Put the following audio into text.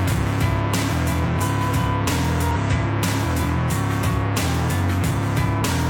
(no speech)